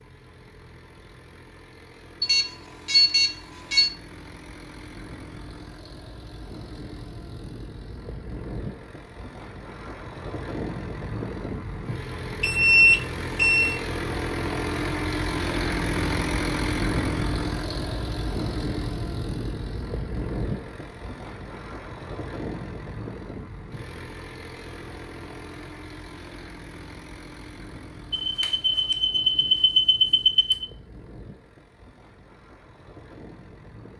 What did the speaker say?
(no speech)